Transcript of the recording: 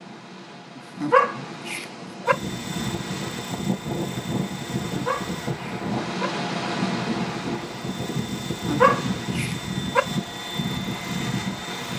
(no speech)